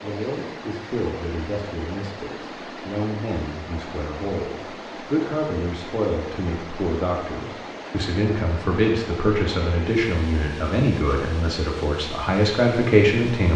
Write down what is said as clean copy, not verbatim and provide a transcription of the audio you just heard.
The world is filled with industrial mistakes, young hens in square holes. Good carpenters spoil to make poor doctors. Use of income forbids the purchase of an additional unit of any good unless it affords the highest gratification obtainable